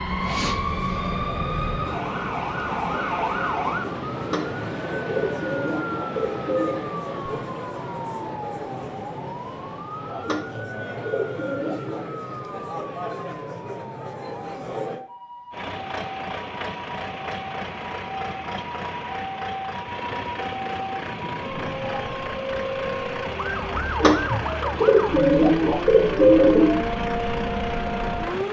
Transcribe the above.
(no speech)